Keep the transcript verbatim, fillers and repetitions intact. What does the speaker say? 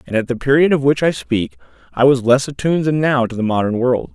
and at the period of which I speak, I was less attuned than now to the modern world.